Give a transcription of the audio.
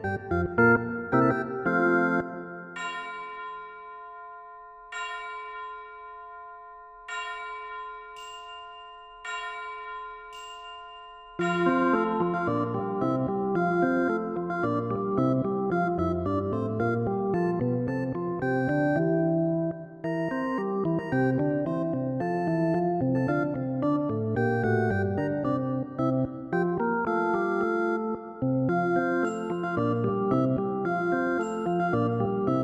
(no speech)